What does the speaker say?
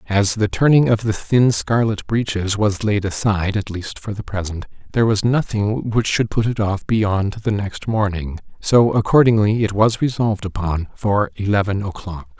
As the turning of the thin scarlet breeches was laid aside, at least for the present, there was nothing which should put it off beyond the next morning, so accordingly it was resolved upon for 11 o'clock.